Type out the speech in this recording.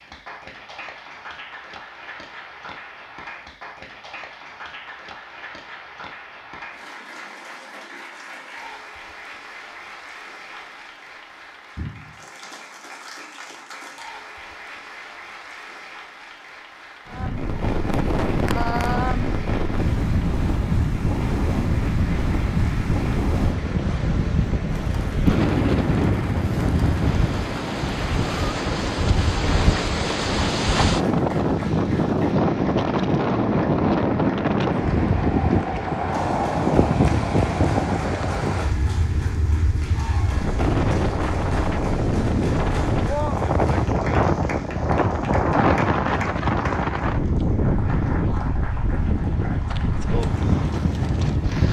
(no speech)